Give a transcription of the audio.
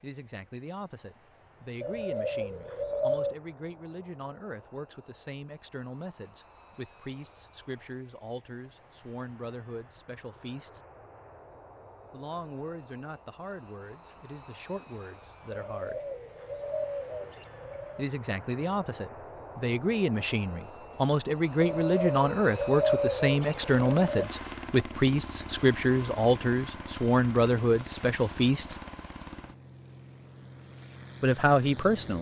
It is exactly the opposite. They agree in machinery. Almost every great religion on earth works with the same external methods, with priests, scriptures, altars, sworn brotherhoods, special feasts. The long words are not the hard words, it is the short words that are hard. It is exactly the opposite. They agree in machinery. Almost every great religion on earth works with the same external methods, with priests, scriptures, altars, sworn brotherhoods, special feasts. But of how he personally